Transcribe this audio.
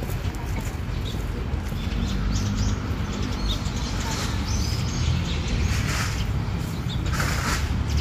(no speech)